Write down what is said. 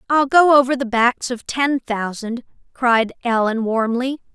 "I'll go over the backs of 10,000, cried Ellen warmly.